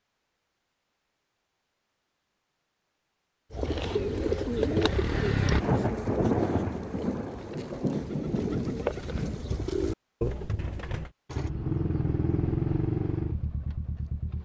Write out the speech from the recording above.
(no speech)